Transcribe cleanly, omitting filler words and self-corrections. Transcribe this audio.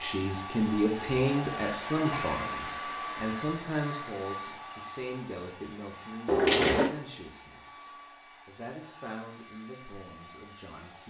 species can be obtained at some farms, and sometimes holds the same delicate melting licentiousness that is found in the poems of John Keats.